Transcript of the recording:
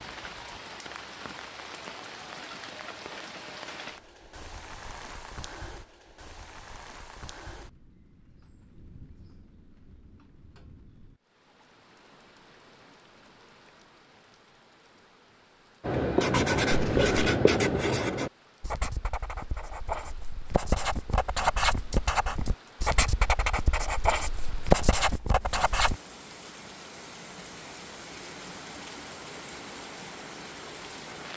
(no speech)